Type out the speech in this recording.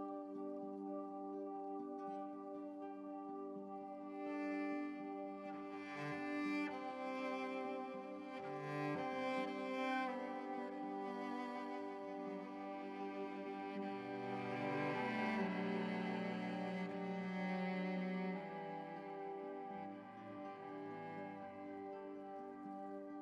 (no speech)